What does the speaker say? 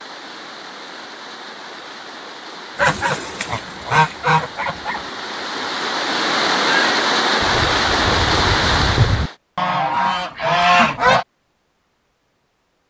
(no speech)